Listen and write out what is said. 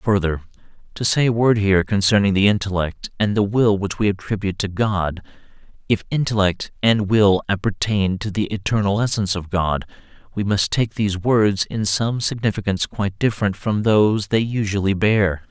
Further, to say a word here concerning the intellect and the will which we attribute to God, if intellect and will appertain to the eternal essence of God, we must take these words in some significance quite different from those they usually bear.